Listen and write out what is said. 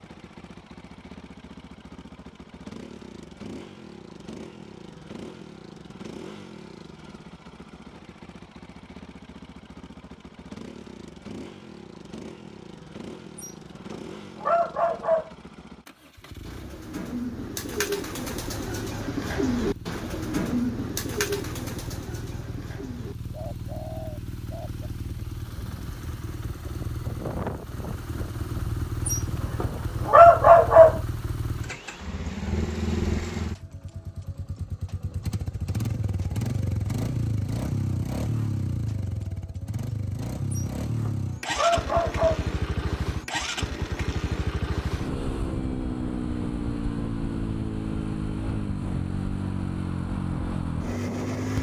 (no speech)